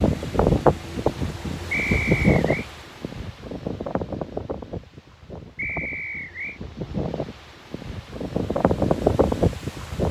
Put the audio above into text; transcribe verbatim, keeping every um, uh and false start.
(no speech)